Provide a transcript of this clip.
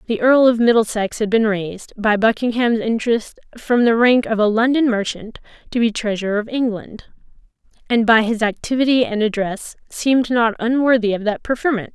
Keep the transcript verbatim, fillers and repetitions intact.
The Earl of Middlesex had been raised, by Buckingham's interest, from the rank of a London merchant to be Treasurer of England, and by his activity and address seemed not unworthy of that preferment.